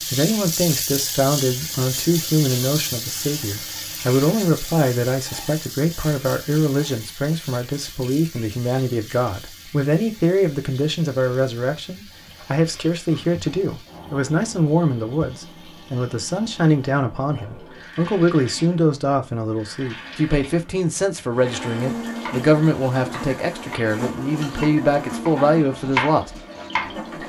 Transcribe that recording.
If anyone thinks this founded on too human a notion of a savior, I would only reply that I suspect a great part of our irreligion springs from our disbelief in the humanity of God. With any theory of the conditions of our resurrection, I have scarcely here to do. It was nice and warm in the woods, and with the sun shining down upon him, Uncle Wiggily soon dozed off in a little sleep. If you pay 15 cents for registering it, the government will have to take extra care of it and even pay you back its full value if it is lost.